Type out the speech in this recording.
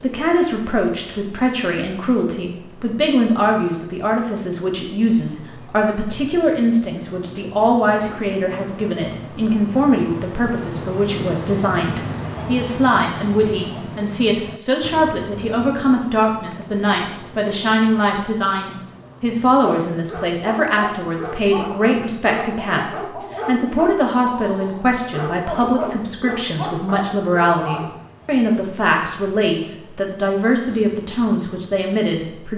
The cat is reproached with treachery and cruelty, but Big Limp argues that the artifices which it uses are the particular instincts which the all-wise Creator has given it, in conformity with the purposes for which it was designed. He is sly and witty, and seeth so sharply that he overcometh darkness of the night by the shining light of his eyne. His followers in this place ever afterwards paid great respect to cats, and supported the hospital in question by public subscriptions with much liberality. The of the facts relates that the diversity of the tones which they emitted